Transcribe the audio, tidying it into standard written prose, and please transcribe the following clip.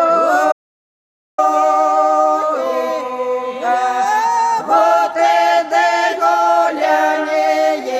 (no speech)